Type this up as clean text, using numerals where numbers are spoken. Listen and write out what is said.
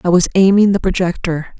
I was aiming the projector